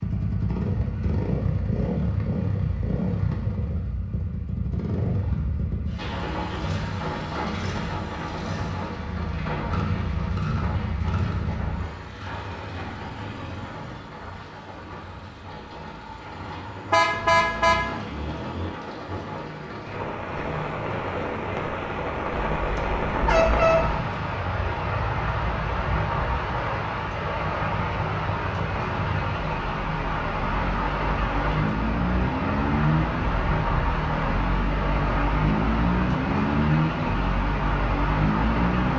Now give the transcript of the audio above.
(no speech)